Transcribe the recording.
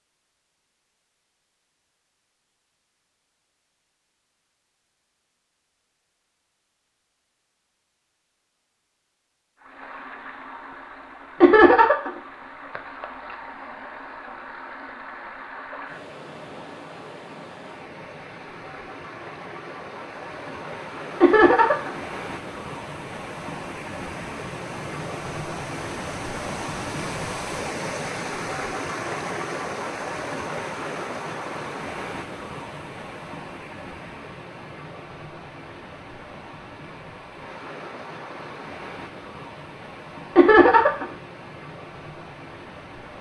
(no speech)